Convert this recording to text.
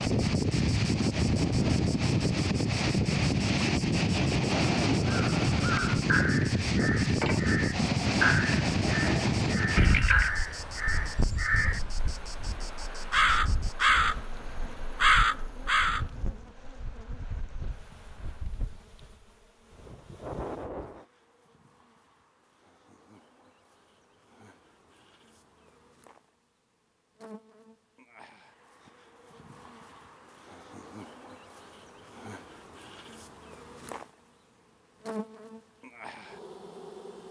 (no speech)